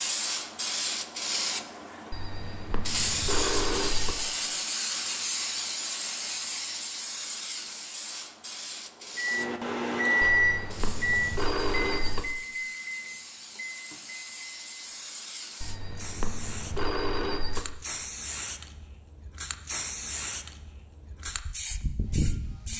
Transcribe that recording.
(no speech)